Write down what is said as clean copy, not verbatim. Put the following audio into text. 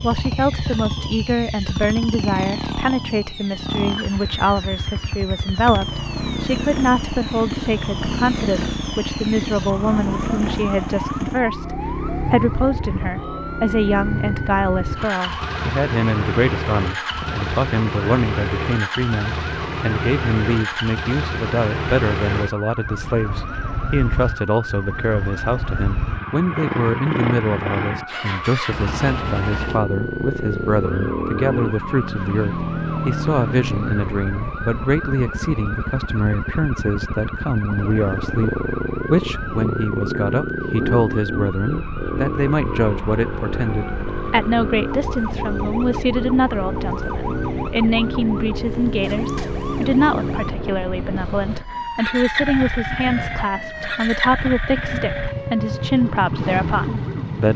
while she felt the most eager and burning desire to penetrate the mystery in which Oliver's history was enveloped, she could not but hold sacred the confidence which the miserable woman with whom she had just conversed had reposed in her, as a young and guileless girl. She had him in the greatest honor, and taught him the learning that became a free man, and gave him leave to make use of a diet better than was allotted to slaves. He entrusted also the care of his house to him. When they were in the middle of harvest, and Joseph was sent by his father with his brethren to gather the fruits of the earth, he saw a vision in a dream, but greatly exceeding the customary appearances that come when we are asleep; which, when he was got up, he told his brethren, that they might judge what it portended. At no great distance from whom was seated another old gentleman, in nankeen breeches and gaiters, who did not look particularly benevolent, and who was sitting with his hands clasped on the top of a thick stick, and his chin propped thereupon. That